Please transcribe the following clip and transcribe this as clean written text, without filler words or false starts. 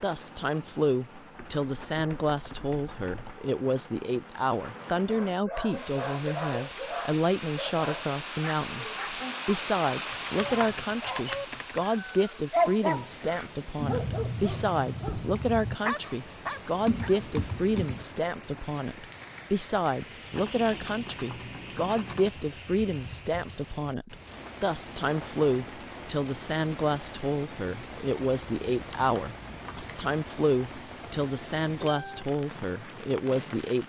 Thus time flew, till the sand-glass told her it was the 8th hour. Thunder now peaked over her head, and lightning shot across the mountains. Besides, look at our country. God's gift of freedom stamped upon it. Besides, look at our country. God's gift of freedom stamped upon it. Besides, look at our country. God's gift of freedom stamped upon it. Thus time flew, till the sand-glass told her it was the 8th hour. Thus time flew, till the sand-glass told her it was the 8th